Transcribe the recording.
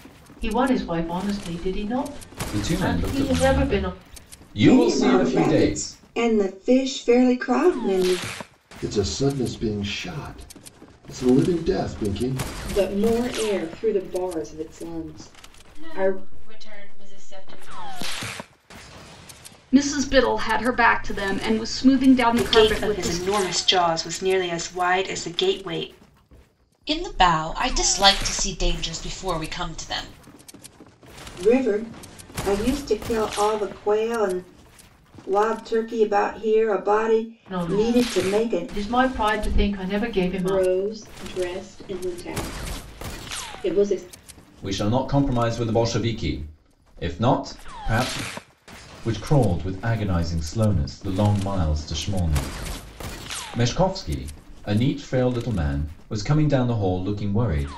He won his wife honestly, did he not? The two men looked at one another. You will see in a few days. And the fish fairly crowd me. It's a suddenness being shot. It's a living death, Binky. But more air through the bars of its lungs. Returned Mrs. Sefton. Mrs. Biddle had her back to them and was smoothing down the carpet with his enormous jaws was nearly as wide as the gateway. In the bow, I dislike to see dangers before we come to them. River, I used to kill all the quail and wild turkey about here. A body needed to make it. It is my pride to think I never gave him up. Rose, dressed, and went out. It was a... We shall not compromise with the Bolsheviki. If not, perhaps... Which crawled with agonizing slowness the long miles to Smolny. Meshkovsky, a neat, frail little man, was coming down the hall looking worried.